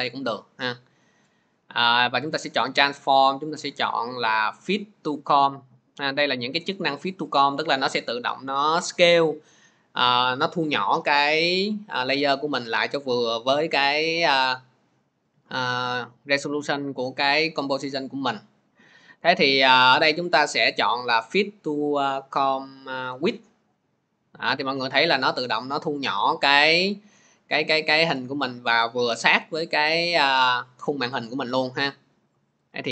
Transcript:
đây cũng được ha. Và chúng ta sẽ chọn transform, chúng ta sẽ chọn là fit to com. Đây là những cái chức năng fit to com, tức là nó sẽ tự động nó scale, nó thu nhỏ cái layer của mình lại cho vừa với cái resolution của cái composition của mình. Thế thì ở đây chúng ta sẽ chọn là fit to com width. Thì mọi người thấy là nó tự động nó thu nhỏ cái hình của mình và vừa sát với cái khung màn hình của mình luôn ha.